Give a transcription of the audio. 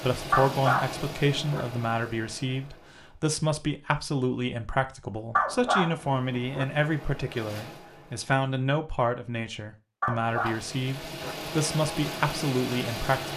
But if the foregoing explication of the matter be received, this must be absolutely impracticable. Such uniformity in every particular is found in no part of nature. The matter be received, this must be absolutely impracticable.